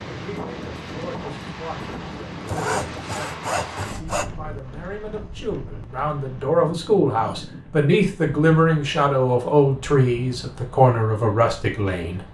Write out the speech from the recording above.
By the merriment of children round the door of a schoolhouse, beneath the glimmering shadow of old trees at the corner of a rustic lane.